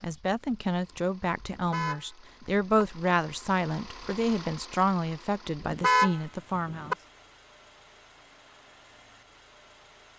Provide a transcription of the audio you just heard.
As Beth and Kenneth drove back to Elmhurst, they were both rather silent, for they had been strongly affected by the scene at the farmhouse.